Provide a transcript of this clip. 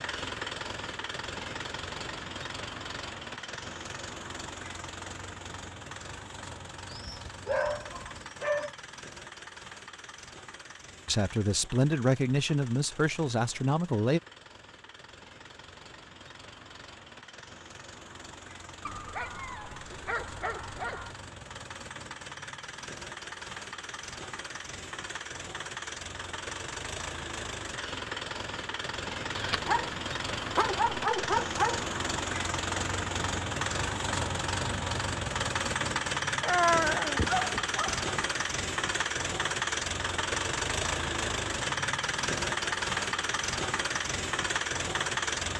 After this splendid recognition of Miss Herschel's astronomical labor.